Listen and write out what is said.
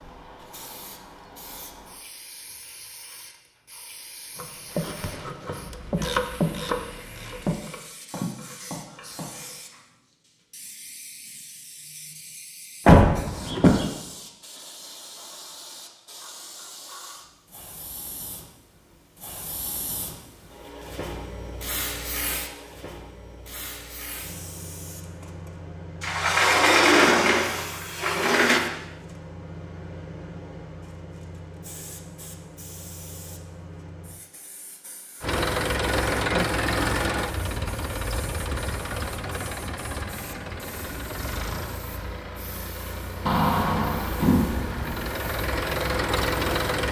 (no speech)